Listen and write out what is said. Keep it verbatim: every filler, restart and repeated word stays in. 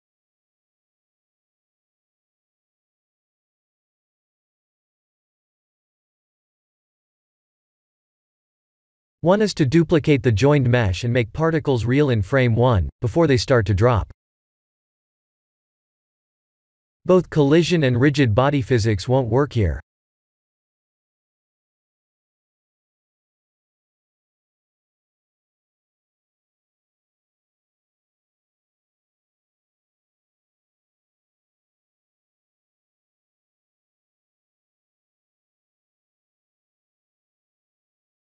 One is to duplicate the joined mesh and make particles real in frame one, before they start to drop. Both collision and rigid body physics won't work here.